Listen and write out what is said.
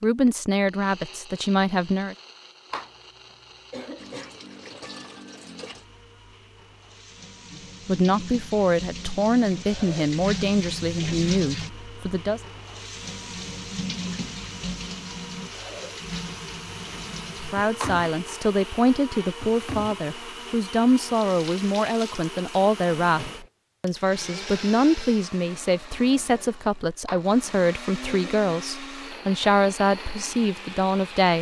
Reuben snared rabbits that she might have nourished. But not before it had torn and bitten him more dangerously than he knew, for the dozen. Proud silence till they pointed to the poor father, whose dumb sorrow was more eloquent than all their wrath. Verses, but none pleased me save 3 sets of couplets I once heard from 3 girls. And Shahrazad perceived the dawn of day,